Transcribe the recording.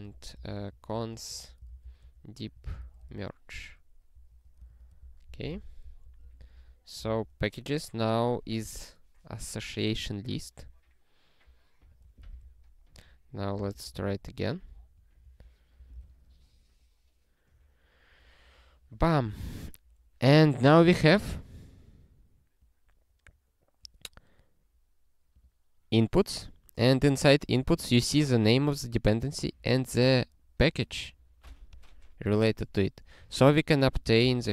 and cons deep merge. Okay, so packages now is association list. Now let's try it again. Bam! And now we have inputs, and inside inputs you see the name of the dependency and the package related to it. So we can obtain the